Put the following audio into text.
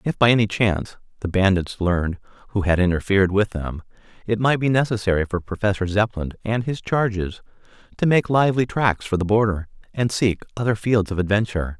If by any chance the bandits learned who had interfered with them, it might be necessary for Professor Zeppelin and his charges to make lively tracks for the border and seek other fields of adventure.